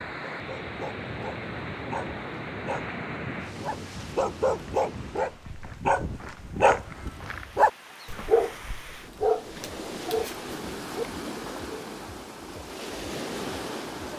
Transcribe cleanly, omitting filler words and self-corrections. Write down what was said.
(no speech)